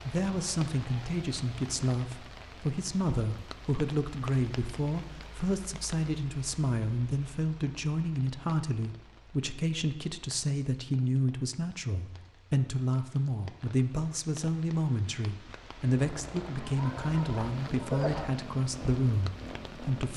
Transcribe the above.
There was something contagious in Kit's love, for his mother, who had looked grave before, first subsided into a smile and then fell to joining in it heartily, which occasioned Kit to say that he knew it was natural, and to laugh the more, but the impulse was only momentary, and the vexed look became a kind one before it had crossed the room, and to